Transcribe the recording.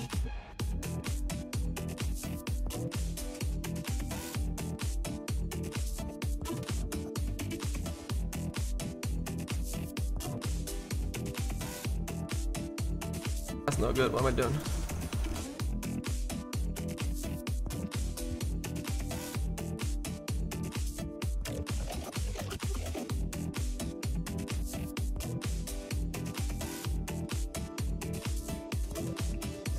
That's not good. What am I doing?